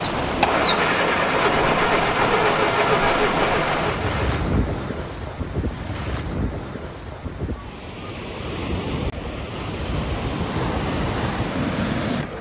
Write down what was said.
(no speech)